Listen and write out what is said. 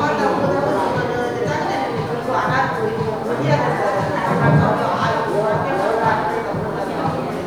(no speech)